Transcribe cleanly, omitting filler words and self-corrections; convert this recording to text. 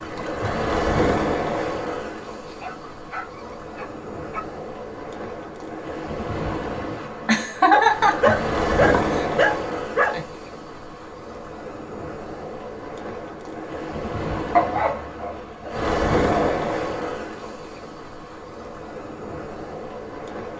(no speech)